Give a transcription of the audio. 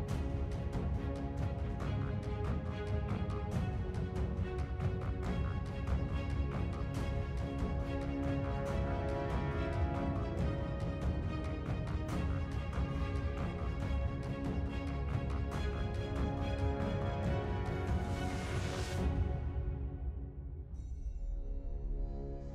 (no speech)